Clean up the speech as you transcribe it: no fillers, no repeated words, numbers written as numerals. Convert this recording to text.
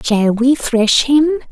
Shall we thresh him?